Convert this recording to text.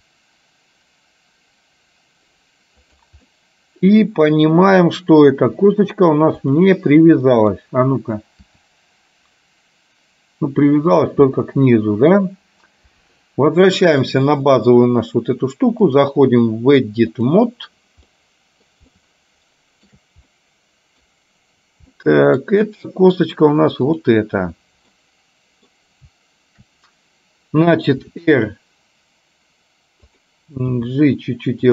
И понимаем, что эта косточка у нас не привязалась. А ну-ка. Ну, привязалась только к низу, да? Возвращаемся на базовую нашу вот эту штуку. Заходим в Edit Mode. Так, эта косточка у нас вот эта. Значит, R. G чуть-чуть